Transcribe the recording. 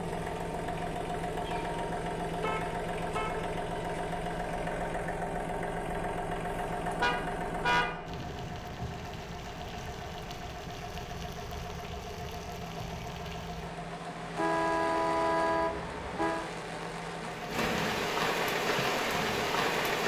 (no speech)